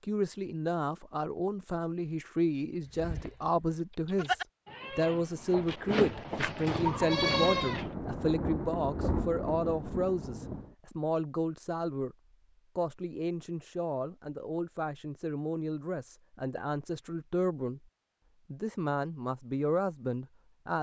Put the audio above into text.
Curiously enough, our own family history is just the opposite to his. There was a silver cruet for sprinkling scented water, a filigree box for otto of roses, a small gold salver, costly ancient shawl, and the old fashioned ceremonial dress, and the ancestral turban. This man must be your husband, as